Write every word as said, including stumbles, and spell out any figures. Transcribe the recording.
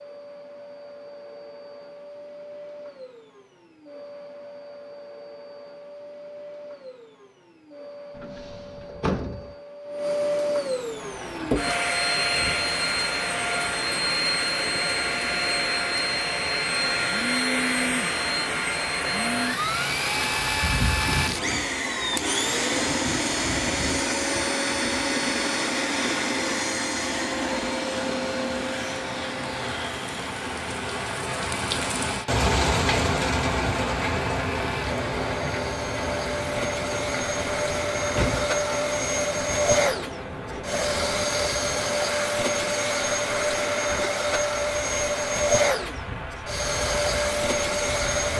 (no speech)